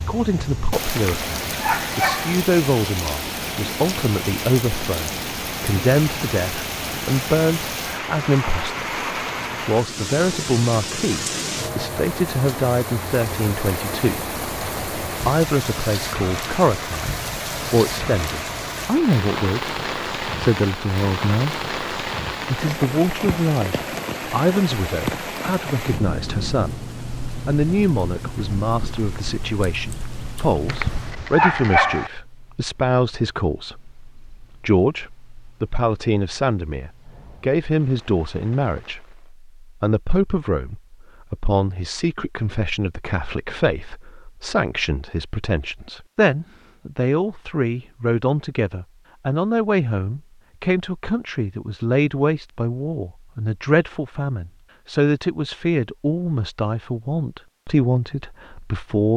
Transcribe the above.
According to the popular account, the pseudo-Voldemort was ultimately overthrown, condemned to death, and burned as an impostor, whilst the veritable Marquis is stated to have died in 1322, either at a place called Coracline or at Stendhal. I know what would, said the little old man. It is the water of life. Ivan's widow had recognised her son, and the new monarch was master of the situation. Poles, ready for mischief, espoused his cause. George, the Palatine of Sandomir, gave him his daughter in marriage, and the Pope of Rome, upon his secret confession of the Catholic faith, sanctioned his pretensions. Then they all three rode on together, and on their way home came to a country that was laid waste by war and a dreadful famine, so that it was feared all must die for want. What he wanted before